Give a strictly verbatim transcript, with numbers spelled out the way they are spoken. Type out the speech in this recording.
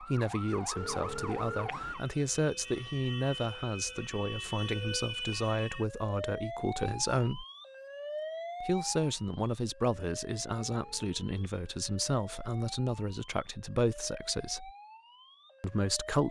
He never yields himself to the other, and he asserts that he never has the joy of finding himself desired with ardour equal to his own. Feels certain that one of his brothers is as absolute an invert as himself, and that another is attracted to both sexes. And most cultured